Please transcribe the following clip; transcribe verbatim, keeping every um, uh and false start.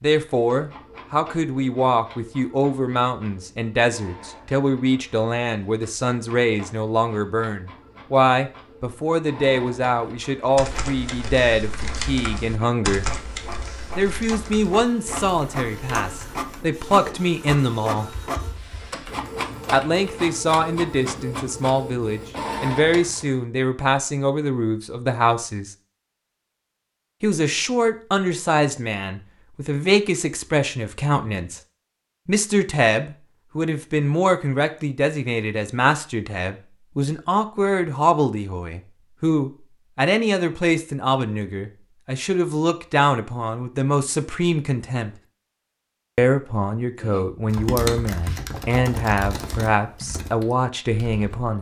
Therefore, how could we walk with you over mountains and deserts till we reached a land where the sun's rays no longer burn? Why, before the day was out, we should all three be dead of fatigue and hunger. They refused me one solitary pass. They plucked me in them all. At length they saw in the distance a small village, and very soon they were passing over the roofs of the houses. He was a short, undersized man, with a vacuous expression of countenance. Mister Tebb, who would have been more correctly designated as Master Tebb, was an awkward hobbledehoy, who, at any other place than Ahmednugger, I should have looked down upon with the most supreme contempt. Wear upon your coat when you are a man, and have, perhaps, a watch to hang upon it.